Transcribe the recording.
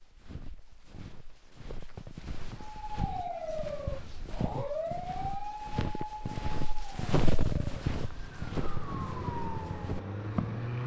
(no speech)